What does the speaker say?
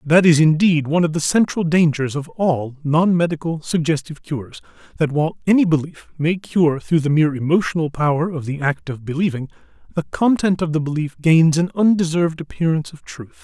That is indeed one of the central dangers of all non-medical suggestive cures, that while any belief may cure through the mere emotional power of the act of believing, the content of the belief gains an undeserved appearance of truth.